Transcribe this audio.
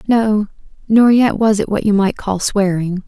No, nor yet was it what you might call swearing.